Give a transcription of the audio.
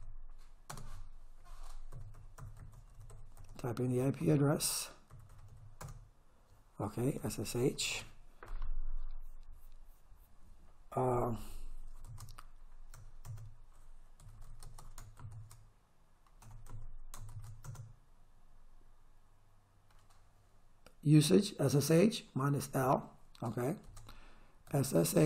Type in the IP address. Okay, SSH. Usage SSH -L. Okay, SSH